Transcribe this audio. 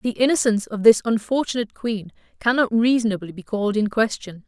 The innocence of this unfortunate queen cannot reasonably be called in question.